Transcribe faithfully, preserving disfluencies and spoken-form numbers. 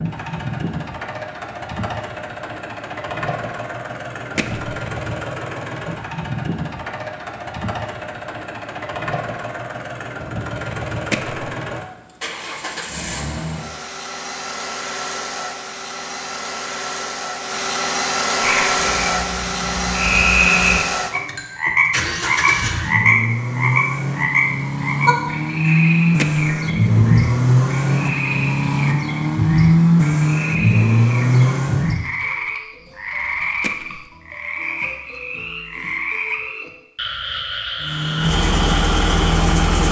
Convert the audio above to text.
(no speech)